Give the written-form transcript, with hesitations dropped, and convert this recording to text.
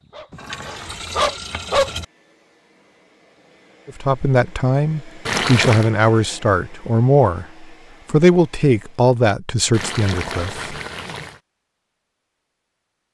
Rooftop in that time, we shall have an hour's start, or more, for they will take all that to search the undercliff.